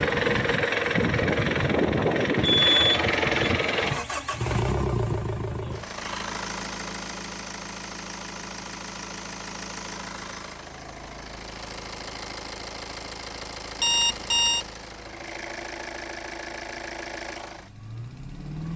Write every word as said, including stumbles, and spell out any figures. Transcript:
(no speech)